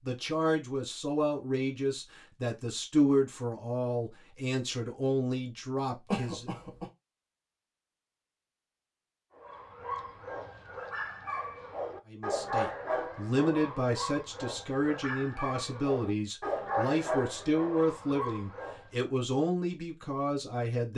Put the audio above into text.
The charge was so outrageous that the steward for all answered only, dropped his... mistake. Limited by such discouraging impossibilities, life were still worth living. It was only because I had